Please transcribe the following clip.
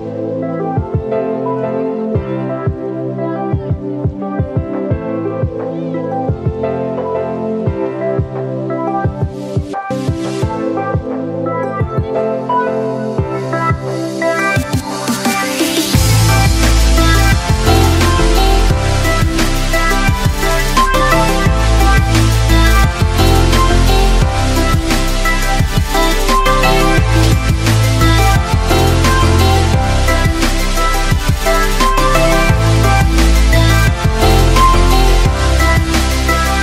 (no speech)